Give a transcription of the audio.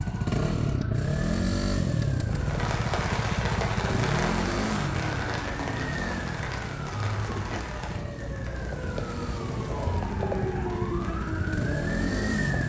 (no speech)